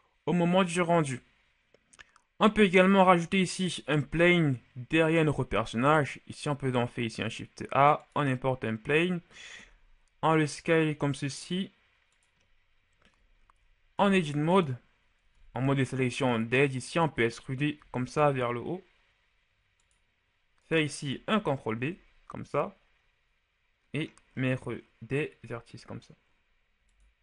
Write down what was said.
au moment du rendu. On peut également rajouter ici un plane derrière notre personnage. Ici, on peut en faire ici un Shift A, on importe un plane, on le scale comme ceci, en Edit Mode, en mode de sélection d'Edge, ici on peut extruder comme ça vers le haut, faire ici un CTRL B, comme ça, et mettre des vertices comme ça.